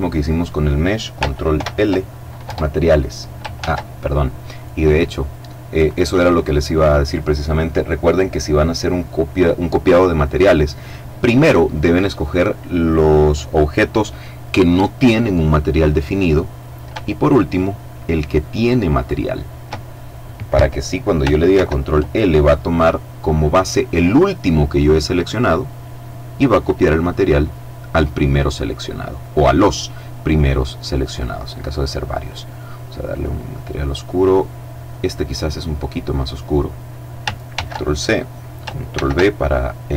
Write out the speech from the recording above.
que hicimos con el mesh, control L, materiales. Y de hecho, eso era lo que les iba a decir precisamente. Recuerden que si van a hacer un copiado de materiales, primero deben escoger los objetos que no tienen un material definido, y por último, el que tiene material, para que así cuando yo le diga control L va a tomar como base el último que yo he seleccionado y va a copiar el material al primero seleccionado, o a los primeros seleccionados, en caso de ser varios. Vamos a darle un material oscuro. Este quizás es un poquito más oscuro. Control C, control V para